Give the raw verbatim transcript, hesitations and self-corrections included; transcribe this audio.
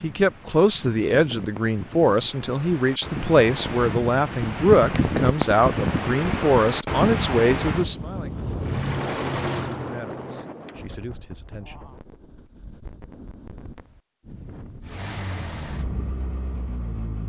He kept close to the edge of the green forest until he reached the place where the Laughing Brook comes out of the green forest on its way to the Smiling Meadows. She seduced his attention.